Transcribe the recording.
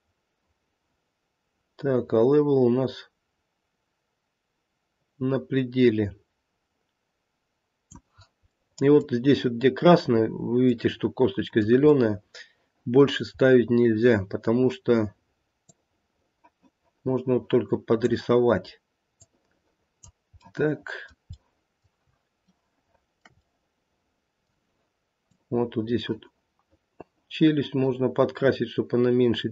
Так, а левел у нас на пределе. И вот здесь вот, где красный, вы видите, что косточка зеленая, больше ставить нельзя, потому что можно вот только подрисовать. Так. Вот здесь вот челюсть можно подкрасить, чтобы она меньше